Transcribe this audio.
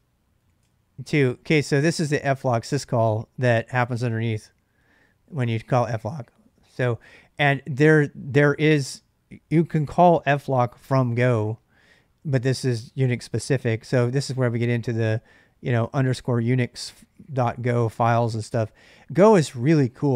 Okay, so this is the flog syscall that happens underneath when you call flog. So, and there is, you can call flog from Go, but this is Unix specific. So this is where we get into the, _Unix.go files and stuff. Go is really cool.